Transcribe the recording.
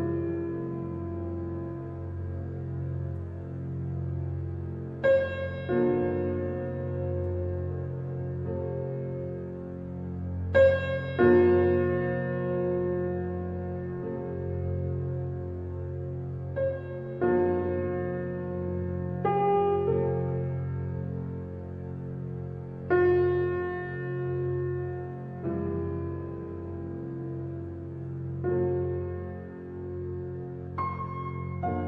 (no speech)